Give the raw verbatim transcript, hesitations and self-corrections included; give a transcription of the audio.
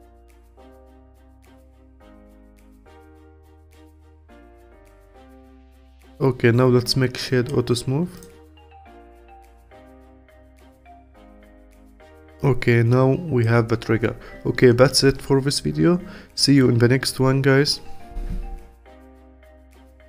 Okay, now let's make shade auto smooth. Okay, now we have the trigger. Okay, that's it for this video. See you in the next one, guys.